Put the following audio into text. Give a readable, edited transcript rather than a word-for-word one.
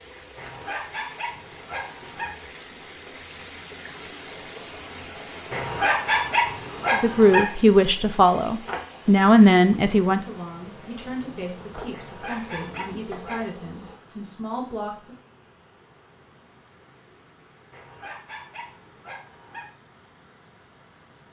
The groove he wished to follow. Now and then, as he went along, he turned to face the heaps of country on either side of him. Some small blocks of